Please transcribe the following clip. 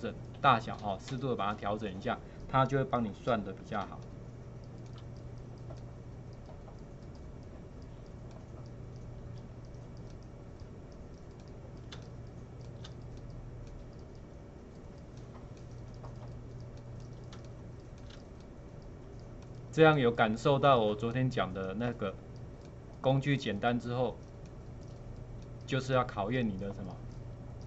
整大小哈，适度的把它调整一下，它就会帮你算的比较好。这样有感受到我昨天讲的那个工具简单之后，就是要考验你的什么